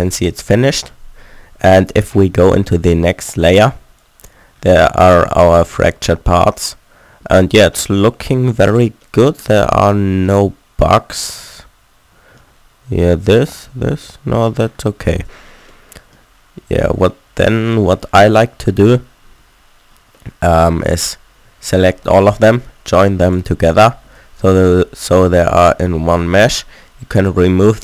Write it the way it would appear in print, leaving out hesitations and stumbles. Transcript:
can see it's finished. And if we go into the next layer, there are our fractured parts, and yeah, it's looking very good. There are no bugs. Yeah, this, no, that's okay. Yeah, what I like to do is select all of them, join them together, so there are in one mesh. You can remove